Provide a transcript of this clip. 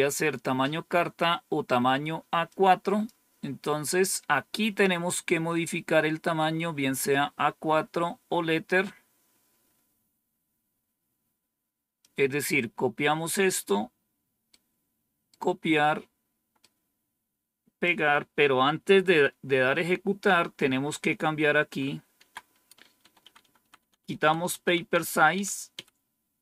Voy a hacer tamaño carta o tamaño A4. Entonces aquí tenemos que modificar el tamaño, bien sea A4 o letter. Es decir, copiamos esto, copiar, pegar, pero antes de dar a ejecutar tenemos que cambiar aquí. Quitamos paper size